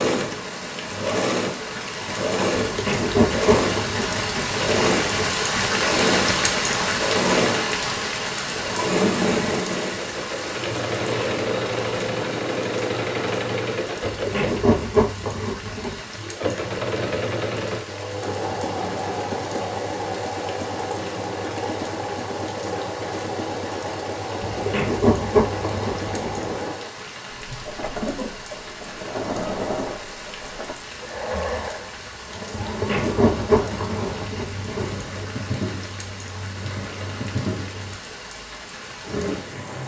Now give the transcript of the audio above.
(no speech)